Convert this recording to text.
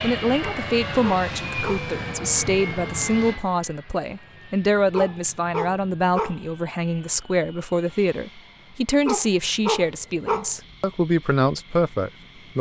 When at length the fateful march of the Coulterns was stayed by the single pause in the play, and Dermod led Miss Viner out on the balcony overhanging the square before the theatre, he turned to see if she shared his feelings. "Work will be pronounced perfect.